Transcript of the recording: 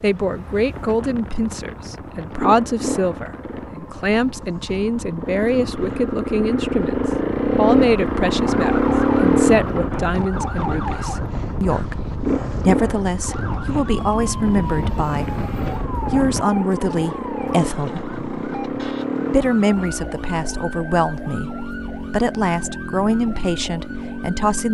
They bore great golden pincers and prods of silver, and clamps and chains and various wicked-looking instruments, all made of precious metals and set with diamonds and rubies. York, nevertheless, you will be always remembered by yours unworthily, Ethel. Bitter memories of the past overwhelmed me, but at last, growing impatient and tossing